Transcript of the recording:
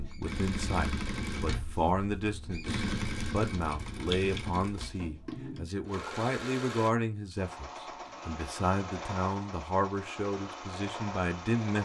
within sight, but far in the distance, Budmouth lay upon the sea, as it were quietly regarding his efforts, and beside the town the harbor showed its position by a dim